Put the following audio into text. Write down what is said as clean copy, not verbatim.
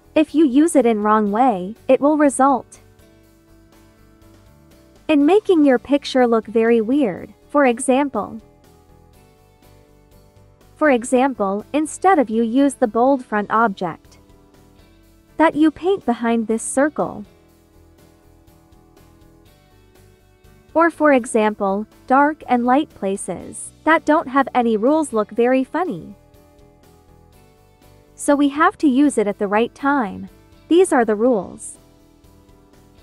If you use it in wrong way, it will result in making your picture look very weird. For example, instead of you use the bold front object that you paint behind this circle. Or for example, dark and light places that don't have any rules look very funny. So we have to use it at the right time. These are the rules.